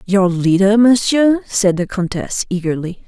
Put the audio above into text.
"Your leader, monsieur?" said the Comtesse eagerly.